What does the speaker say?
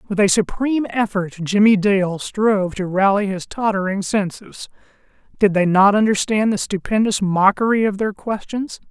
With a supreme effort, Jimmie Dale strove to rally his tottering senses. Did they not understand the stupendous mockery of their questions?